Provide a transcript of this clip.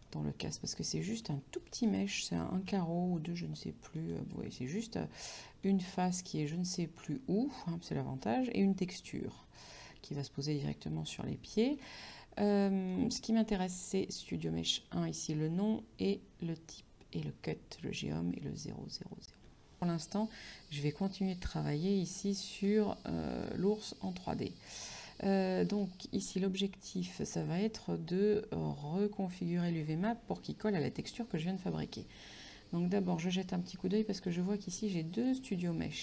dans le casse, parce que c'est juste un tout petit mèche, c'est un carreau ou deux, je ne sais plus. Vous voyez, c'est juste une face qui est je ne sais plus où, hein, c'est l'avantage, et une texture qui va se poser directement sur les pieds. Ce qui m'intéresse, c'est Studio Mèche 1, ici le nom et le type et le cut, le géome et le 000. Pour l'instant, je vais continuer de travailler ici sur l'ours en 3D. Donc ici l'objectif, ça va être de reconfigurer l'UV Map pour qu'il colle à la texture que je viens de fabriquer. Donc d'abord je jette un petit coup d'œil parce que je vois qu'ici j'ai deux Studio Mèche.